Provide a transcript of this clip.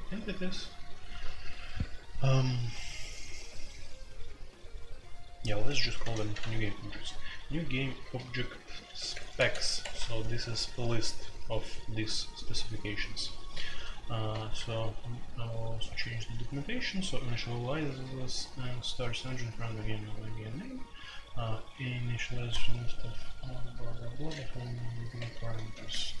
I think it is. Yeah, let's just call them new game objects. New game object specs. So this is a list of these specifications. So I'll also change the documentation. So initializes and starts engine from the game name. Initialization of blah blah blah parameters.